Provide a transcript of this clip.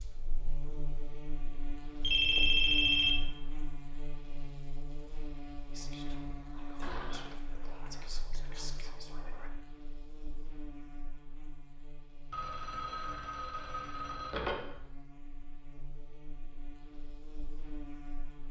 (no speech)